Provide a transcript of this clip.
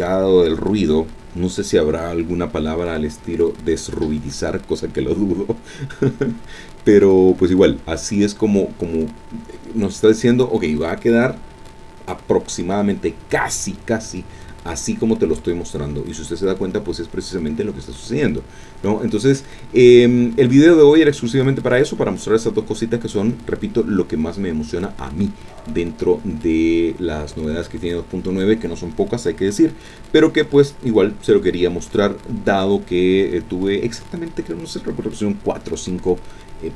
del ruido. No sé si habrá alguna palabra al estilo desruidizar, cosa que lo dudo. Pero pues igual, así es como nos está diciendo, ok, va a quedar aproximadamente casi así como te lo estoy mostrando. Y si usted se da cuenta, pues es precisamente lo que está sucediendo, ¿no? Entonces, el video de hoy era exclusivamente para eso, para mostrar esas dos cositas que son, repito, lo que más me emociona a mí dentro de las novedades que tiene 2.9, que no son pocas, hay que decir, pero que pues igual se lo quería mostrar, dado que tuve exactamente, creo, no sé, reproducción 4 o 5